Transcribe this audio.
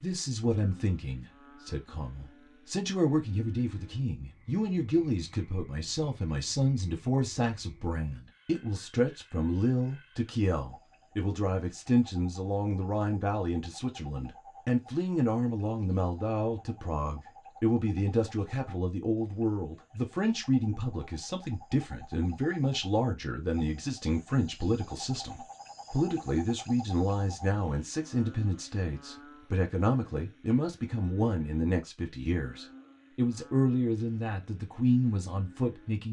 "This is what I'm thinking," said Connell. "Since you are working every day for the king, you and your gillies could put myself and my sons into 4 sacks of bran. It will stretch from Lille to Kiel. It will drive extensions along the Rhine Valley into Switzerland, and fling an arm along the Moldau to Prague. It will be the industrial capital of the old world. The French reading public is something different and very much larger than the existing French political system. Politically, this region lies now in 6 independent states, but economically, it must become one in the next 50 years. It was earlier than that the Queen was on foot making